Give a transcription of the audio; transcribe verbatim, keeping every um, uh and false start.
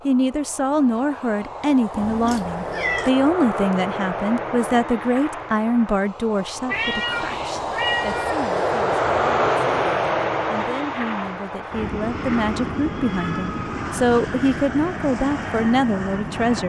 He neither saw nor heard anything alarming. The only thing that happened was that the great iron-barred door shut with a crash that seemed like it was and then he remembered that he had left the magic root behind him, so he could not go back for another load of treasure.